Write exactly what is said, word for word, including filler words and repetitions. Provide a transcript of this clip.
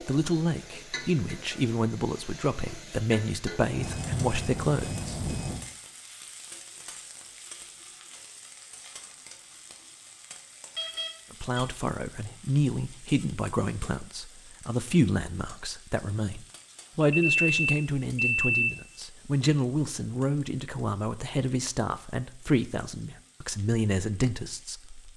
the little lake in which, even when the bullets were dropping, the men used to bathe and wash their clothes. A ploughed furrow and nearly hidden by growing plants are the few landmarks that remain. My administration came to an end in twenty minutes, when General Wilson rode into Coamo at the head of his staff and three thousand men. Millionaires and dentists